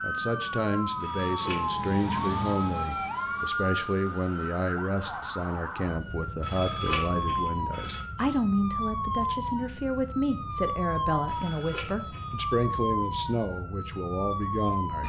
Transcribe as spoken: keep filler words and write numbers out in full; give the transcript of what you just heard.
At such times the bay seems strangely homely, especially when the eye rests on our camp with the hut and lighted windows. I don't mean to let the Duchess interfere with me, said Arabella in a whisper. Sprinkling of snow, which will all be gone, I